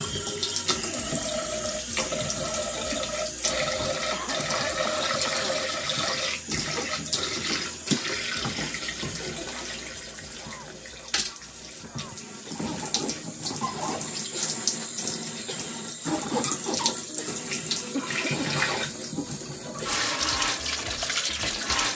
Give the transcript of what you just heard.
(no speech)